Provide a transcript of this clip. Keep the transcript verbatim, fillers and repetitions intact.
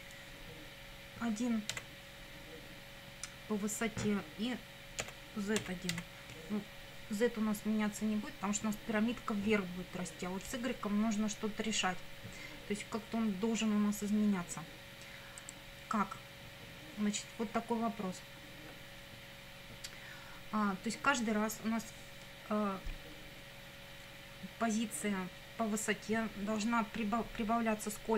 один по высоте и зет один. Ну, Z у нас меняться не будет, потому что у нас пирамидка вверх будет расти. А вот с Y нужно что-то решать. То есть как-то он должен у нас изменяться. Как? Значит, вот такой вопрос. А, то есть каждый раз у нас а, позиция по высоте должна прибав, прибавляться сколько?